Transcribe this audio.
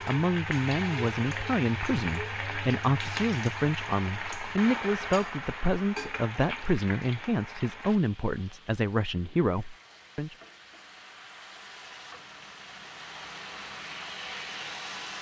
Among the men was an Italian prisoner, an officer of the French army, and Nicholas felt that the presence of that prisoner enhanced his own importance as a Russian hero.